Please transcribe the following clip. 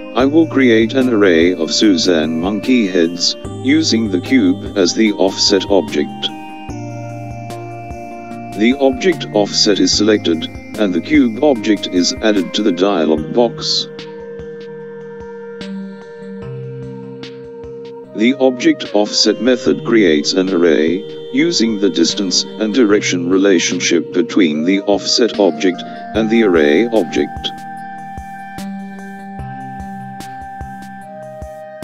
I will create an array of Suzanne monkey heads, using the cube as the offset object. The object offset is selected, and the cube object is added to the dialog box. The object offset method creates an array, using the distance and direction relationship between the offset object and the array object.